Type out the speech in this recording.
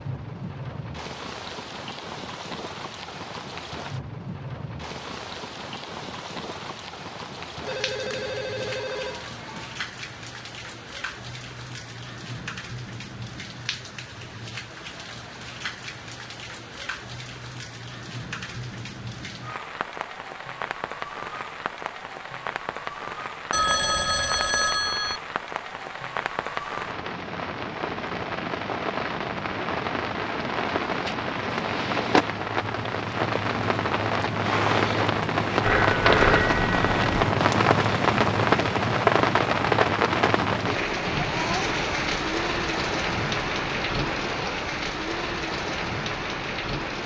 (no speech)